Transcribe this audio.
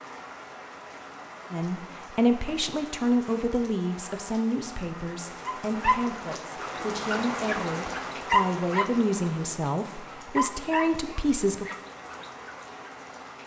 and impatiently turning over the leaves of some newspapers and pamphlets which young Edward, by way of amusing himself, was tearing to pieces